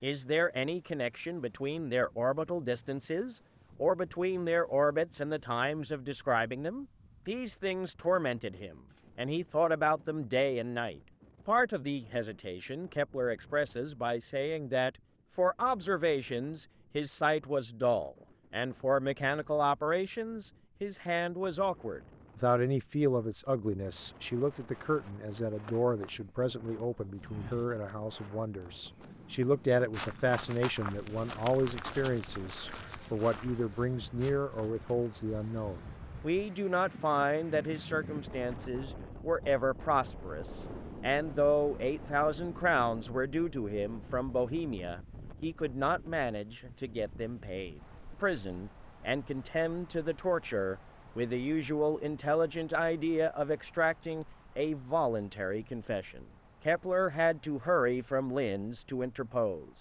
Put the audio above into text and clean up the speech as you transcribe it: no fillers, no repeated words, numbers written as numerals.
Is there any connection between their orbital distances, or between their orbits and the times of describing them? These things tormented him, and he thought about them day and night. Part of the hesitation Kepler expresses by saying that, for observations, his sight was dull, and for mechanical operations, his hand was awkward. Without any feel of its ugliness, she looked at the curtain as at a door that should presently open between her and a house of wonders. She looked at it with the fascination that one always experiences for what either brings near or withholds the unknown. We do not find that his circumstances were ever prosperous, and though 8,000 crowns were due to him from Bohemia, he could not manage to get them paid. Prison, and condemned to the torture, with the usual intelligent idea of extracting a voluntary confession. Kepler had to hurry from Linz to interpose.